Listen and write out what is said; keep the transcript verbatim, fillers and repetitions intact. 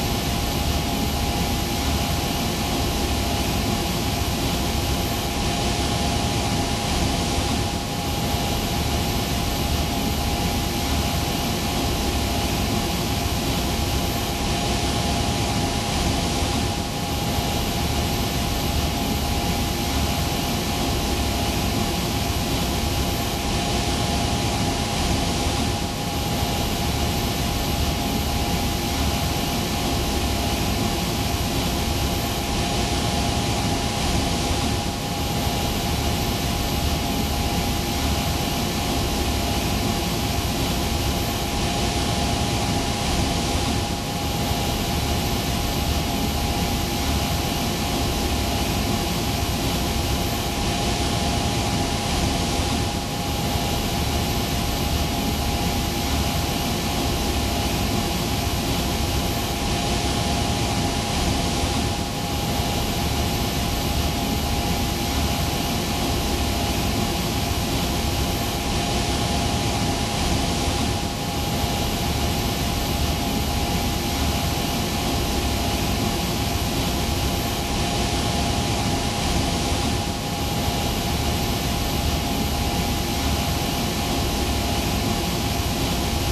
(no speech)